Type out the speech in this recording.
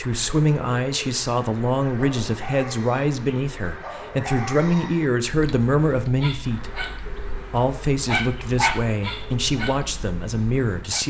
Through swimming eyes she saw the long ridges of heads rise beneath her, and through drumming ears heard the murmur of many feet. All faces looked this way, and she watched them as a mirror to see